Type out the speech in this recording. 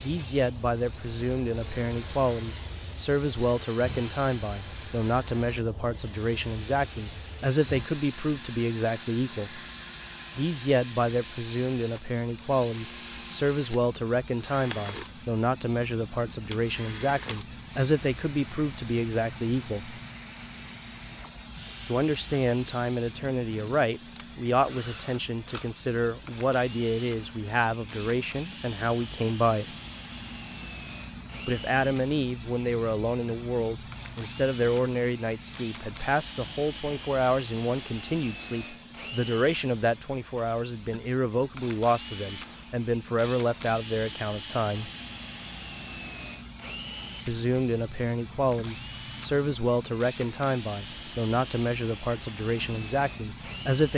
These yet, by their presumed and apparent equality, serve as well to reckon time by, though not to measure the parts of duration exactly, as if they could be proved to be exactly equal. These yet, by their presumed and apparent equality, serve as well to reckon time by, though not to measure the parts of duration exactly, as if they could be proved to be exactly equal. To understand time and eternity aright, we ought with attention to consider what idea it is we have of duration, and how we came by it. But if Adam and Eve, when they were alone in the world, instead of their ordinary night's sleep, had passed the whole 24 hours in one continued sleep, the duration of that 24 hours had been irrevocably lost to them, and been forever left out of their account of time. Presumed and apparent equality serve as well to reckon time by, though not to measure the parts of duration exactly, as if they